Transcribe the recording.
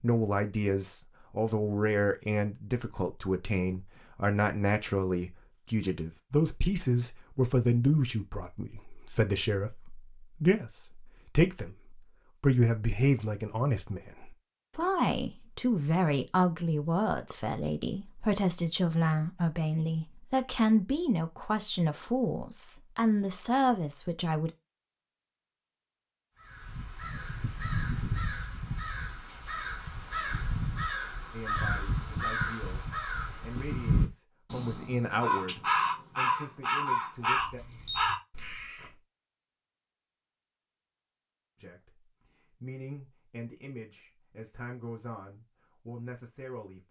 noble ideas, although rare and difficult to attain, are not naturally fugitive." "Those pieces were for the news you brought me," said the sheriff. "Yes, take them, for you have behaved like an honest man." "Why, 2 very ugly words, fair lady," protested Chauvelin urbanely. "There can be no question of force, and the service which I would..." embodies his ideal and radiates from within outward, and since the image to which that object, meaning and image as time goes on, will necessarily